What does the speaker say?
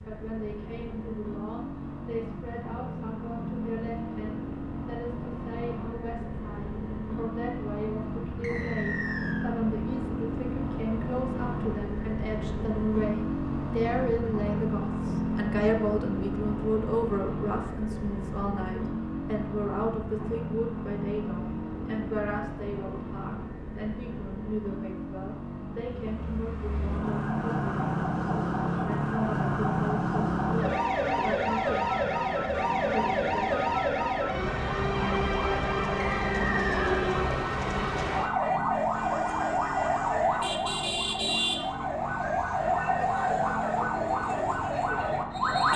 But when they came into the lawn, they spread out supper to their left hand, that is to say, on the west side, for that way was the clear day. But on the east the thicket came close up to them and edged them away. Therein lay the Goths. And Geirbold and Wiglund rode over rough and smooth all night, and were out of the thick wood by day dawn, and whereas they rode hard, and Wiglund knew the way well, they came to Nordwood